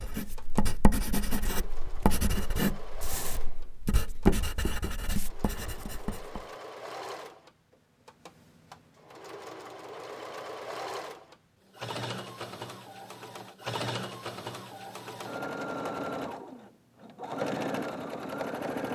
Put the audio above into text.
(no speech)